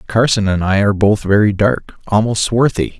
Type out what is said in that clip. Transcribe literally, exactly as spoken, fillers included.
Carson and I are both very dark, almost swarthy.